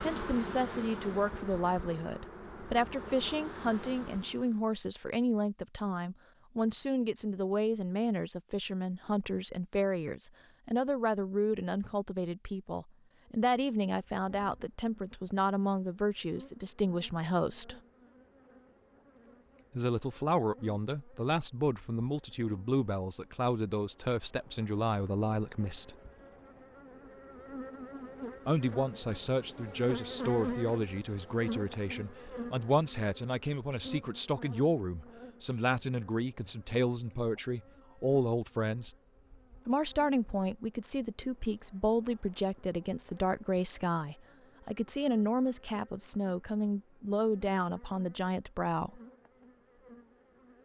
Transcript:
hence the necessity to work for their livelihood. But after fishing, hunting, and shoeing horses for any length of time, one soon gets into the ways and manners of fishermen, hunters, and farriers, and other rather rude and uncultivated people, and that evening I found out that temperance was not among the virtues that distinguished my host. There's a little flower up yonder, the last bud from the multitude of bluebells that clouded those turf steps in July with a lilac mist. Only once I searched through Joseph's store of theology to his great irritation, and once, Hareton, I came upon a secret stock in your room, some Latin and Greek and some tales and poetry, all old friends. From our starting point, we could see the two peaks boldly projected against the dark gray sky. I could see an enormous cap of snow coming low down upon the giant's brow.